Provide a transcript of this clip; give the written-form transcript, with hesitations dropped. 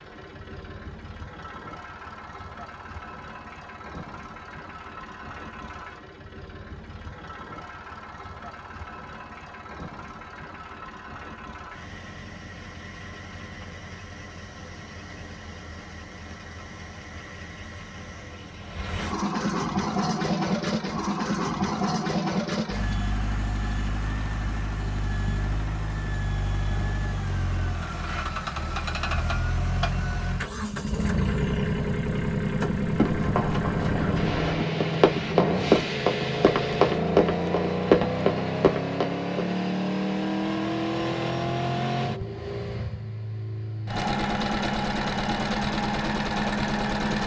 (no speech)